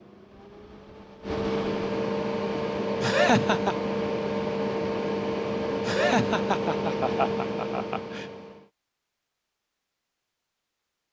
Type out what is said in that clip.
(no speech)